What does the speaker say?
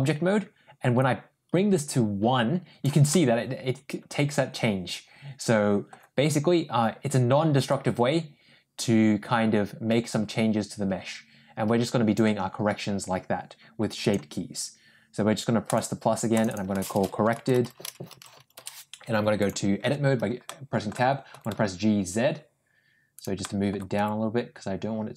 object mode, and when I bring this to 1, you can see that it takes that change. So basically, it's a non-destructive way to kind of make some changes to the mesh. And we're just going to be doing our corrections like that with shaped keys. So we're just going to press the plus again, and I'm going to call corrected. And I'm going to go to edit mode by pressing tab. I'm going to press GZ. So just to move it down a little bit, because I don't want it